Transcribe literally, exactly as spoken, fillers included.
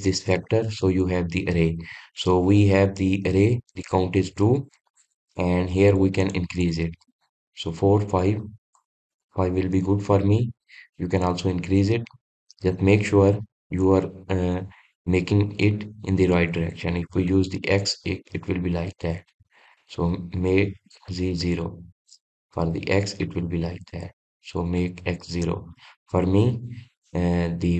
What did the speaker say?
this factor, so you have the array. So we have the array, the count is two, and here we can increase it. So four, five, five will be good for me. You can also increase it. Just make sure you are uh, making it in the right direction. If we use the x, it, it will be like that. So make z zero. For the x, it will be like that. So make x zero. For me, uh, the